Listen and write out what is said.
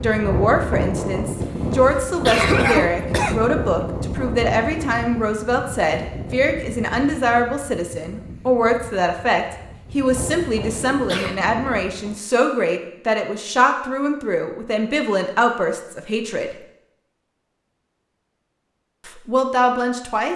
During the war, for instance, George Sylvester Viereck wrote a book to prove that every time Roosevelt said, "Viereck is an undesirable citizen," or words to that effect, he was simply dissembling an admiration so great that it was shot through and through with ambivalent outbursts of hatred. Wilt thou blench twice?